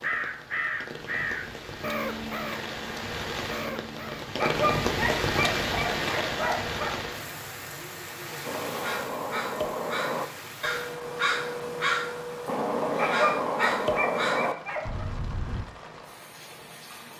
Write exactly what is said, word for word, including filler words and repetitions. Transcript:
(no speech)